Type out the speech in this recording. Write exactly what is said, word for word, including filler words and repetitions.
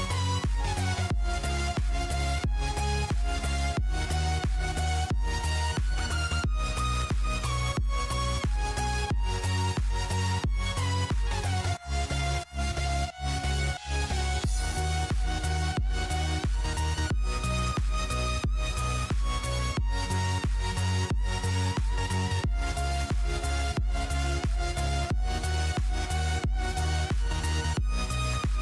(no speech)